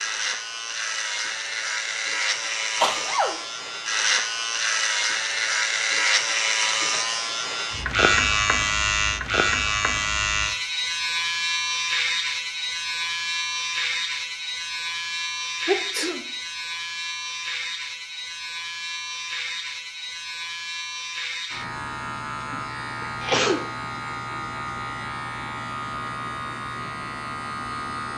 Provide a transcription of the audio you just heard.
(no speech)